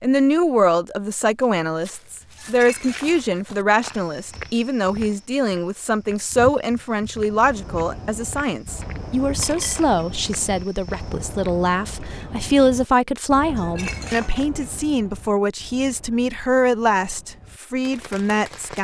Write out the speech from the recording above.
In the new world of the psychoanalysts, there is confusion for the rationalist, even though he is dealing with something so inferentially logical as a science. "You are so slow," she said with a reckless little laugh. "I feel as if I could fly home." In a painted scene before which he is to meet her at last, freed from that scoundrel.